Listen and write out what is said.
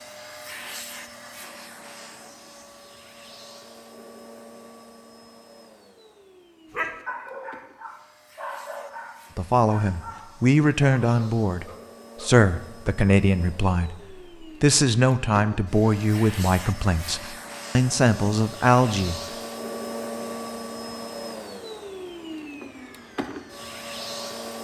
To follow him, we returned on board. "Sir," the Canadian replied, "this is no time to bore you with my complaints." And samples of algae.